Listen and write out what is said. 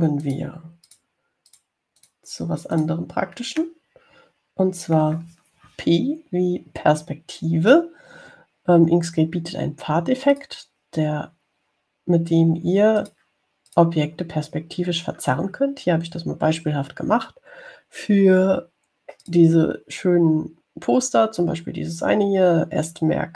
Kommen wir zu was anderem Praktischen. Und zwar P wie Perspektive. Inkscape bietet einen Pfadeffekt, mit dem ihr Objekte perspektivisch verzerren könnt. Hier habe ich das mal beispielhaft gemacht. Für diese schönen Poster, zum Beispiel dieses eine hier, Est Mer